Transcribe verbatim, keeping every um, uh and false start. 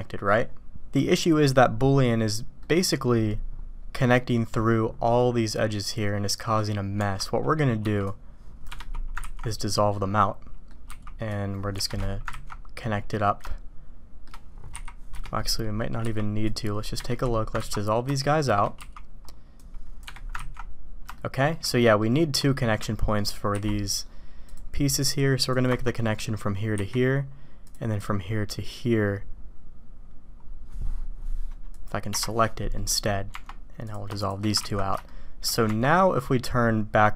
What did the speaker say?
right? The issue is that Boolean is basically connecting through all these edges here and is causing a mess. What we're going to do is dissolve them out, and we're just going to connect it up. Actually, we might not even need to. Let's just take a look. Let's dissolve these guys out. Okay, so yeah, we need two connection points for these pieces here, so we're going to make the connection from here to here, and then from here to here. If I can select it instead, and I will dissolve these two out. So now if we turn back